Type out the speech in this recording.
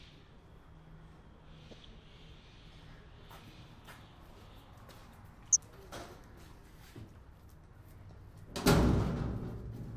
(no speech)